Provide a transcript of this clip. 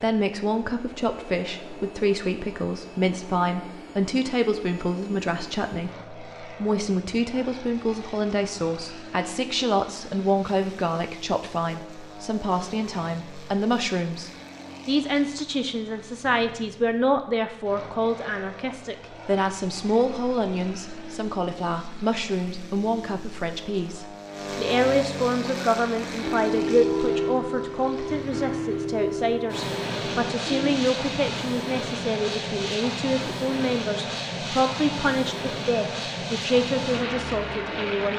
Then mix 1 cup of chopped fish with 3 sweet pickles, minced fine, and 2 tablespoonfuls of Madras chutney. Moisten with 2 tablespoonfuls of hollandaise sauce. Add 6 shallots and 1 clove of garlic chopped fine, some parsley and thyme, and the mushrooms. These institutions and societies were not therefore called anarchistic. Then add some small whole onions, some cauliflower, mushrooms, and 1 cup of French peas. The earliest forms of government implied a group which offered competent resistance to outsiders, but assuming no protection was necessary between any two of its own members, promptly punished with death the traitor who had assaulted anyone